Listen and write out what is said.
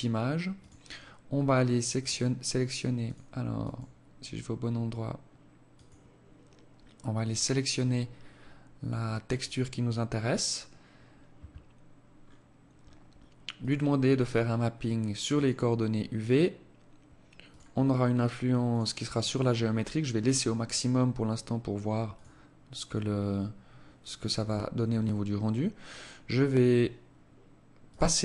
image. On va aller sélectionner, alors si je vais au bon endroit, on va aller sélectionner la texture qui nous intéresse, lui demander de faire un mapping sur les coordonnées UV. On aura une influence qui sera sur la géométrie que je vais laisser au maximum pour l'instant pour voir ce que ça va donner au niveau du rendu. Je vais passer